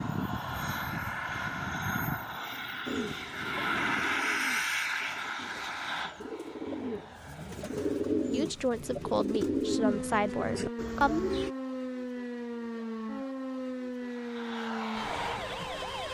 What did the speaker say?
Huge joints of cold meat stood on the sideboard.